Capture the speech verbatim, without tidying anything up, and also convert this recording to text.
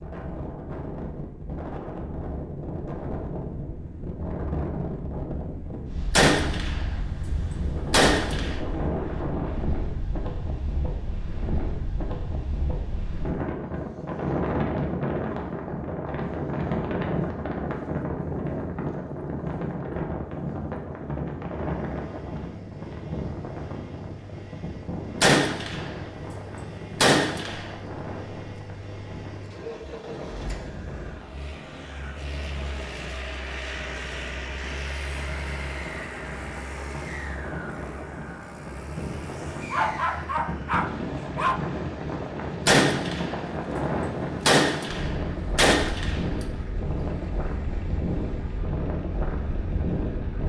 (no speech)